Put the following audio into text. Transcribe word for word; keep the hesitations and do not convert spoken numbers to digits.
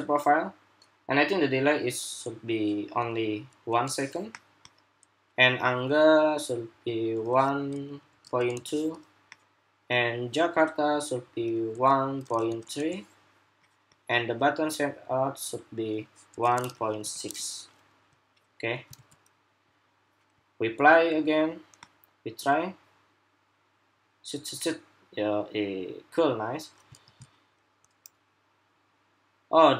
profile, and I think the delay is should be only one second, and Angga should be one point two, and Jakarta should be one point three, and the button sent out should be one point six. Okay, we play again, we try. Sit, sit, sit. Yeah, eh, cool, nice. Oh,